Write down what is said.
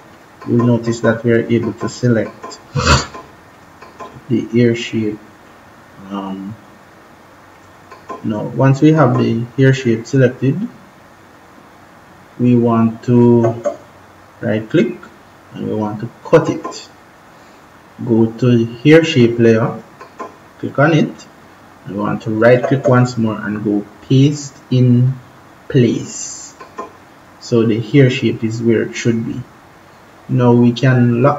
you will notice that we are able to select the hair shape. Now once we have the hair shape selected, we want to right click and we want to cut it. Go to the hair shape layer, click on it, and we want to right click once more and go paste in place. So the hair shape is where it should be. Now we can lock